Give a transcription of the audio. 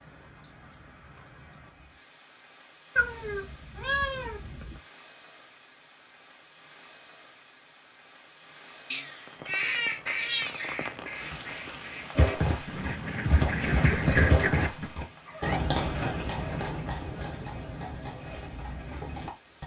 (no speech)